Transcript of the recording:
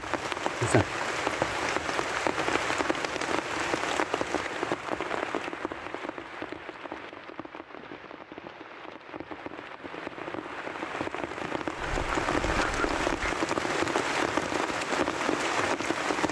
Bisa.